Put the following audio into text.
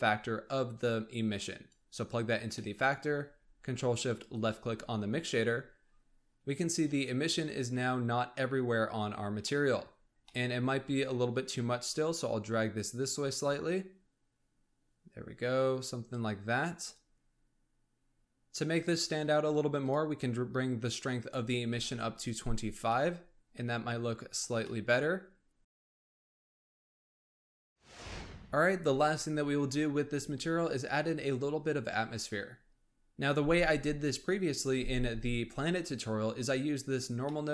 factor of the emission. So plug that into the factor, Control-Shift, left-click on the mix shader. We can see the emission is now not everywhere on our material. And it might be a little bit too much still, so I'll drag this way slightly. There we go, something like that. To make this stand out a little bit more, we can bring the strength of the emission up to 25, and that might look slightly better. Alright, the last thing that we will do with this material is add in a little bit of atmosphere. Now the way I did this previously in the planet tutorial is I used this normal node